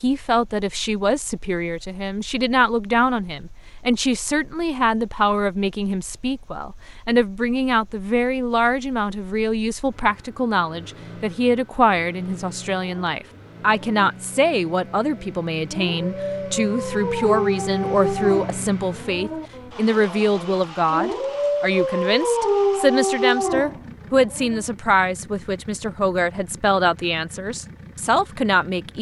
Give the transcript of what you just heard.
He felt that if she was superior to him, she did not look down on him, and she certainly had the power of making him speak well, and of bringing out the very large amount of real useful practical knowledge that he had acquired in his Australian life. I cannot say what other people may attain to through pure reason or through a simple faith in the revealed will of God. Are you convinced? Said Mr. Dempster, who had seen the surprise with which Mr. Hogarth had spelled out the answers. Self could not make